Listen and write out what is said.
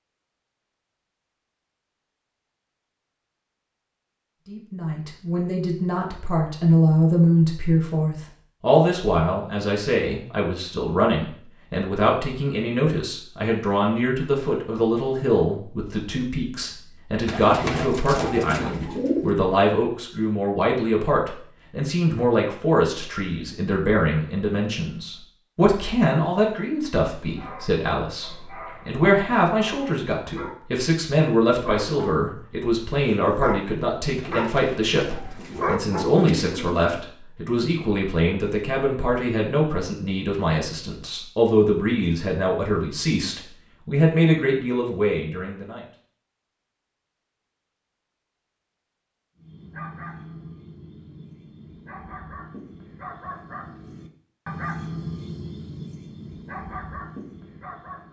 Deep night, when they did not part and allow the moon to peer forth. All this while, as I say, I was still running, and without taking any notice I had drawn near to the foot of the little hill with the two peaks, and had got into a part of the island where the live oaks grew more widely apart and seemed more like forest trees in their bearing and dimensions. "What can all that green stuff be?" said Alice. "And where have my shoulders got to?" If 6 men were left by Silver, it was plain our party could not take and fight the ship, and since only 6 were left, it was equally plain that the cabin party had no present need of my assistance. Although the breeze had now utterly ceased, we had made a great deal of way during the night.